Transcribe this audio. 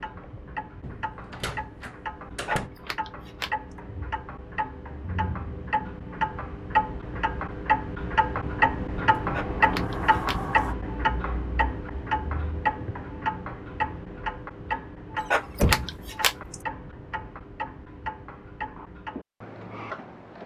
(no speech)